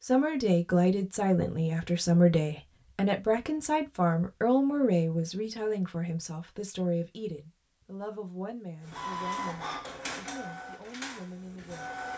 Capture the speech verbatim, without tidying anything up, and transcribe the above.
Summer day glided silently after summer day, and at Brackenside Farm Earle Moray was retelling for himself the story of Eden, the love of one man for one woman, to him the only woman in the world.